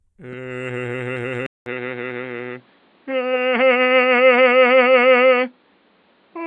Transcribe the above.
(no speech)